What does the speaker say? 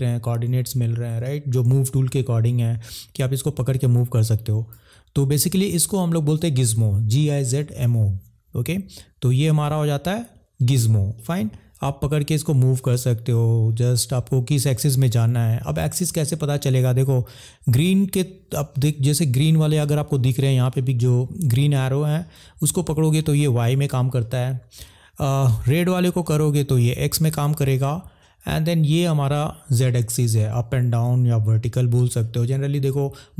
रहे हैं, कोऑर्डिनेट्स मिल रहे हैं, राइट, जो मूव टूल के अकॉर्डिंग है कि आप इसको पकड़ के मूव कर सकते हो। तो बेसिकली इसको हम लोग बोलते हैं गिज़्मो, GIZMO, ओके। तो ये हमारा हो जाता है गिज़्मो, फाइन। आप पकड़ के इसको मूव कर सकते हो, जस्ट आपको किस एक्सिस में जाना है। अब एक्सिस कैसे पता चलेगा, देखो ग्रीन के, अब जैसे ग्रीन वाले अगर आपको दिख रहे हैं यहाँ पे भी जो ग्रीन एरो है उसको पकड़ोगे तो ये Y में काम करता है, रेड वाले को करोगे तो ये X में काम करेगा, एंड देन ये हमारा Z एक्सिस है, अप एंड डाउन या वर्टिकल बोल सकते हो। जनरली देखो